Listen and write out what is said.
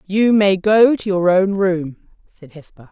"You may go to your own room," said Hesper.